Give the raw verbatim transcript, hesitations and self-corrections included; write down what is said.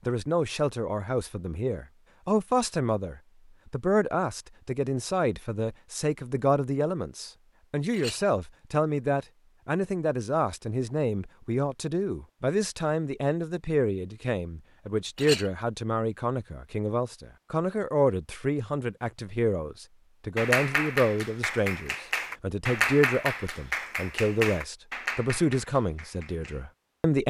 There is no shelter or house for them here. Oh, foster mother, the bird asked to get inside for the sake of the god of the elements. And you yourself tell me that anything that is asked in his name we ought to do. By this time the end of the period came at which Deirdre had to marry Connachar, king of Ulster. Connachar ordered three hundred active heroes to go down to the abode of the strangers and to take Deirdre up with them and kill the rest. The pursuit is coming, said Deirdre. The